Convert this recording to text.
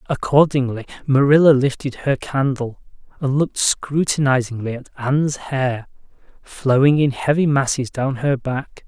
Accordingly, Marilla lifted her candle and looked scrutinizingly at Anne's hair, flowing in heavy masses down her back.